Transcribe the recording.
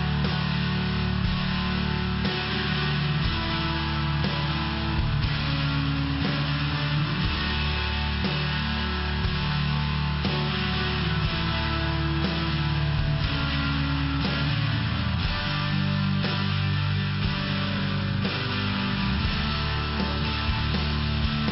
(no speech)